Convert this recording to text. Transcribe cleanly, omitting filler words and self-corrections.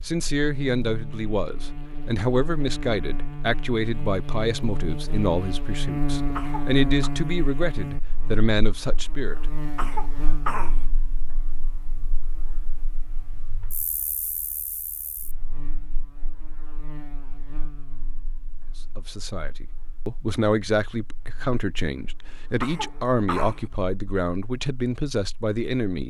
Sincere he undoubtedly was, and however misguided, actuated by pious motives in all his pursuits, and it is to be regretted that a man of such spirit of society was now exactly counterchanged, that each army occupied the ground which had been possessed by the enemy.